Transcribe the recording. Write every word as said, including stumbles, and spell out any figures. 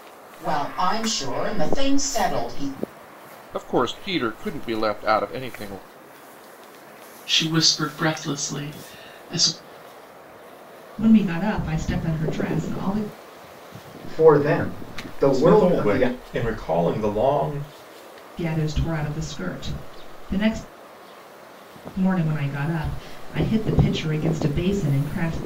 Well, I'm sure, and the thing's settled. He... Of course, Peter couldn't be left out of anything. She whispered breathlessly. As when we got up, I stepped on her dress, and all the... For them, the Smith world of the... in recalling the long... gathers tore out of the skirt. The next morning when I got up, I hit the pitcher against a basin and crashed...